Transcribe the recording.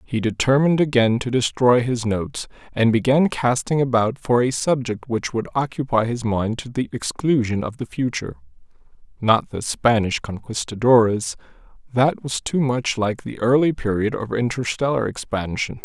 He determined again to destroy his notes, and began casting about for a subject which would occupy his mind to the exclusion of the future. Not the Spanish conquistadores. That was too much like the early period of interstellar expansion.